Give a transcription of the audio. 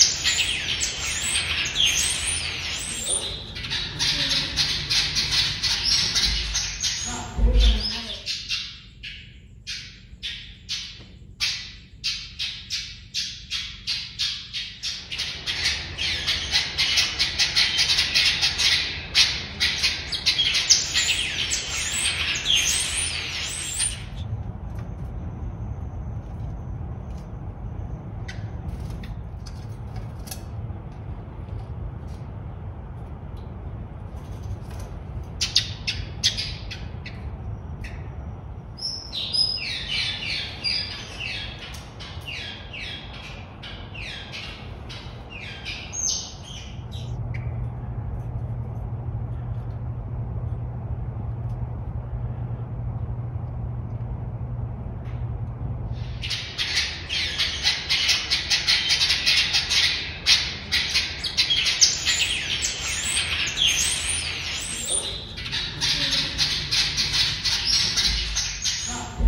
(no speech)